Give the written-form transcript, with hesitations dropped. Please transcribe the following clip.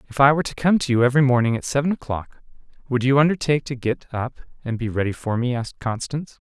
If I were to come to you every morning at 7 o'clock, would you undertake to get up and be ready for me?" asked Constance.